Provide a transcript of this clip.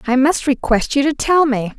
I must request you to tell me.